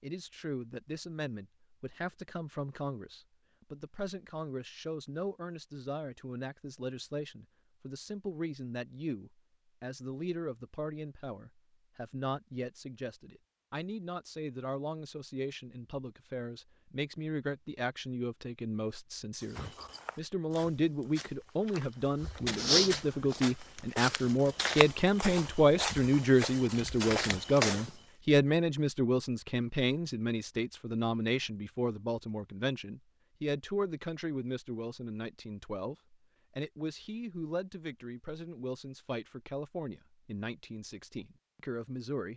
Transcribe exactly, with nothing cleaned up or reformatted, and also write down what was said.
It is true that this amendment would have to come from Congress, but the present Congress shows no earnest desire to enact this legislation for the simple reason that you, as the leader of the party in power, have not yet suggested it. I need not say that our long association in public affairs makes me regret the action you have taken most sincerely. Mister Malone did what we could only have done with the greatest difficulty, and after more, he had campaigned twice through New Jersey with Mister Wilson as governor. He had managed Mister Wilson's campaigns in many states for the nomination before the Baltimore Convention. He had toured the country with Mister Wilson in nineteen twelve, and it was he who led to victory President Wilson's fight for California in nineteen sixteen. Of Missouri,